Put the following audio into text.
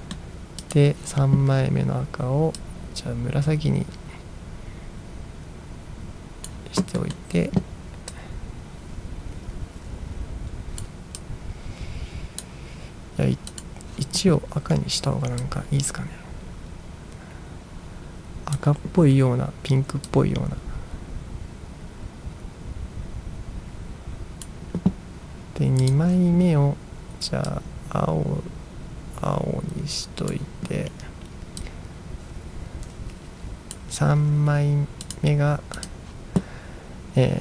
で3枚目の赤をじゃあ紫にしておいて、いや1を赤にした方がなんかいいですかね。赤っぽいようなピンクっぽいようなで、2枚目をじゃあ青にしといて、3枚目が